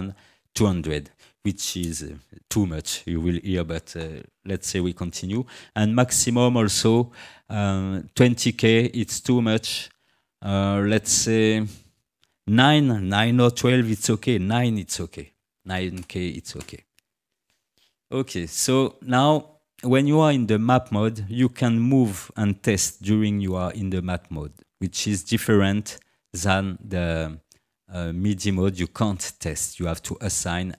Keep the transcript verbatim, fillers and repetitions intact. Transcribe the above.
two hundred, which is uh, too much, you will hear, but uh, let's say we continue. And maximum also, uh, twenty K, it's too much. Uh, let's say nine, nine or twelve, it's okay. nine, it's okay. nine K, it's okay. Okay, so now when you are in the map mode, you can move and test during you are in the map mode, which is different than the uh, MIDI mode. You can't test. You have to assign